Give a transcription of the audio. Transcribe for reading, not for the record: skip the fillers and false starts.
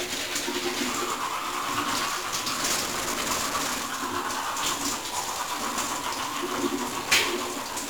(no speech)